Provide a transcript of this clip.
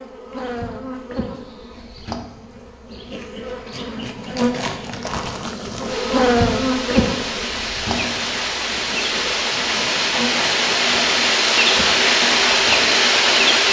(no speech)